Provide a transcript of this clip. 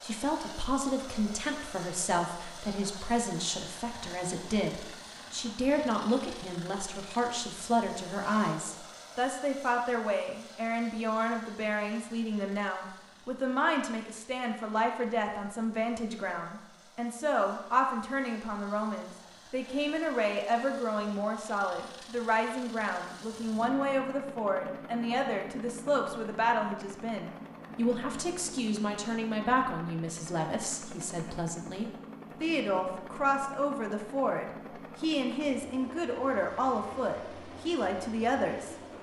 She felt a positive contempt for herself that his presence should affect her as it did. She dared not look at him lest her heart should flutter to her eyes. Thus they fought their way, Aaron Bjorn of the Bearings leading them now, with the mind to make a stand for life or death on some vantage ground. And so, often turning upon the Romans, they came in array ever growing more solid, to the rising ground, looking one way over the ford, and the other to the slopes where the battle had just been. "You will have to excuse my turning my back on you, Mrs. Levis," he said pleasantly. Theodulf crossed over the ford, he and his in good order all afoot, he like to the others.